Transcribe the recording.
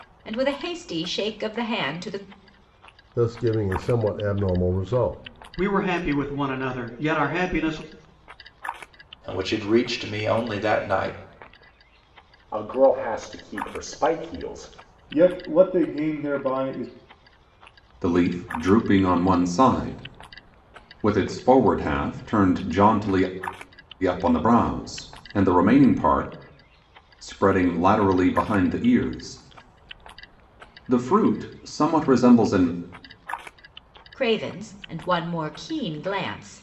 and with a hasty shake of the hand to the... thus giving a somewhat abnormal result. We were happy with one another, yet our happiness... which had reached me only that night. A girl has to keep her spike heels. Yet what they gain thereby is... the leaf drooping on one side, with its forward half turned jauntily up on the brows, and the remaining part spreading laterally behind the ears. The fruit somewhat resembles an... Craven's, and one more keen glance.